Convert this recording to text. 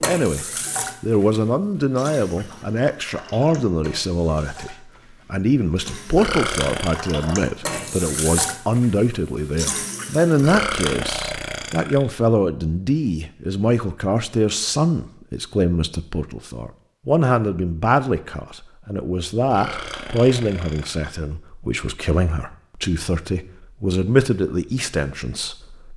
Anyway, there was an undeniable and extraordinary similarity, and even Mr. Portlethorpe had to admit that it was undoubtedly there. Then in that case, that young fellow at Dundee is Michael Carstairs' son, exclaimed Mr. Portlethorpe. One hand had been badly cut, and it was that, poisoning having set in, which was killing her. 2:30 was admitted at the east entrance.